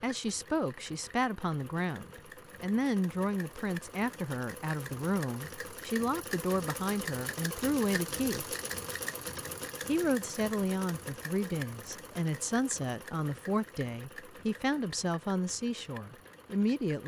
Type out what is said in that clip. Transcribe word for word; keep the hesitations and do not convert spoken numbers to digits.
As she spoke, she spat upon the ground, and then, drawing the prince after her out of the room, she locked the door behind her and threw away the key. He rode steadily on for three days, and at sunset on the fourth day, he found himself on the seashore. Immediately